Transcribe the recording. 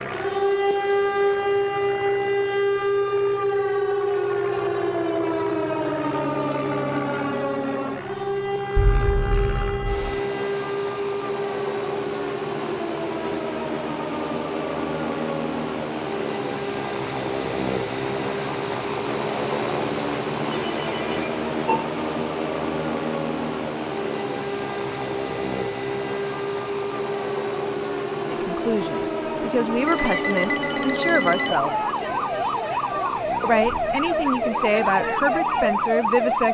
Conclusions. Because we were pessimists and sure of ourselves. Right? Anything you can say about Herbert Spencer vivisecting